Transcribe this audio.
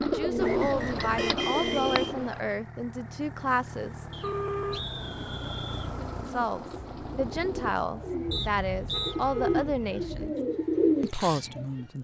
The Jews of old divided all dwellers on the earth into two classes selves: the Gentiles, that is, all the other nations. He paused a moment